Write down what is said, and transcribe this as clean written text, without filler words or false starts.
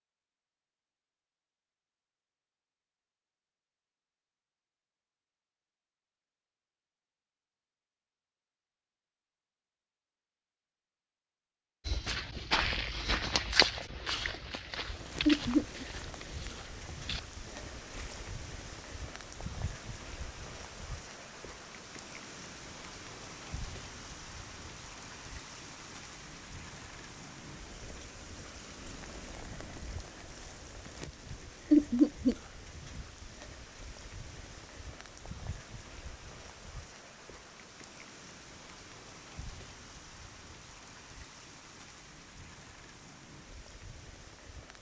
(no speech)